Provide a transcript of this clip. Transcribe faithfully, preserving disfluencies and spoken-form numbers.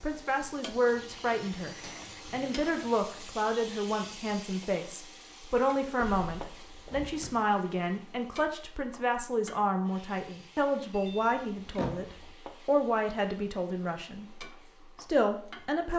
Prince Vasíli's words frightened her. An embittered look clouded her once handsome face, but only for a moment. Then she smiled again and clutched Prince Vasíli's arm more tightly. It was unintelligible why he had told it, or why it had to be told in Russian. Still Anna Pávlovna